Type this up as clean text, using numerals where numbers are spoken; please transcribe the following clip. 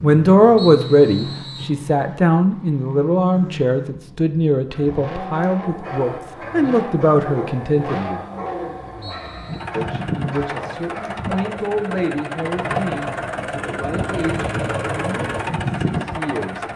When Dora was ready, she sat down in the little armchair that stood near a table piled with books and looked about her contentedly. In which a certain quaint old lady held a cane with a white age of 6 years.